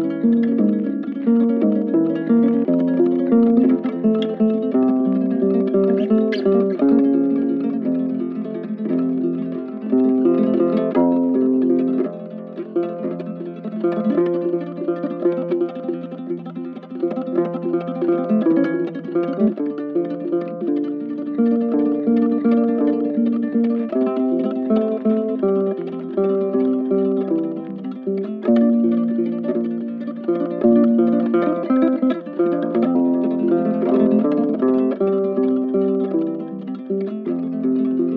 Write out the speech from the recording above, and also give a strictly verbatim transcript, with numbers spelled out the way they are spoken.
(no speech)